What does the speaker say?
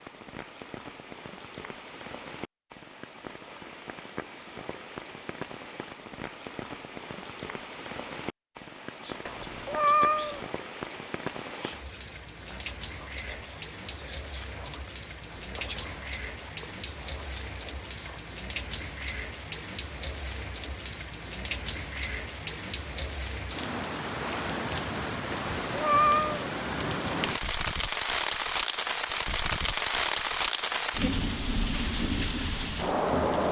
(no speech)